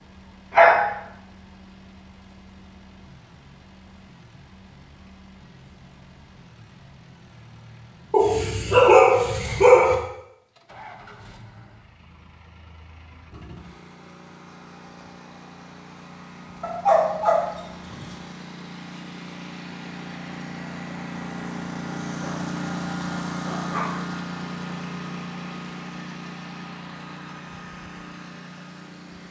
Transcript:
(no speech)